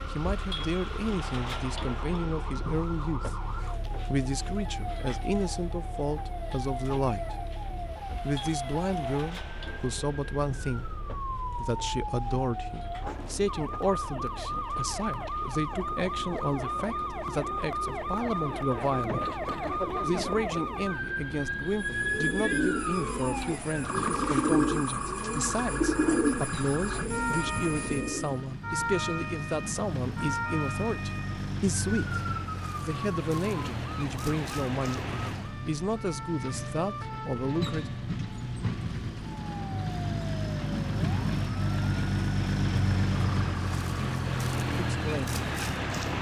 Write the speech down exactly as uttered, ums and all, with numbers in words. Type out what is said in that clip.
He might have dared anything with this companion of his early youth, with this creature as innocent of fault as of the light, with this blind girl who saw but one thing, that she adored him. Setting orthodoxy aside, they took action on the fact that acts of parliament were violated. This raging envy against Gwyn did not give in for a few friendly kisses from Tom Ginger. Besides, applause, which irritates someone, especially if that someone is in authority, is sweet. The head of an angel, which brings no money in, is not as good as that of a lucrative. Explain.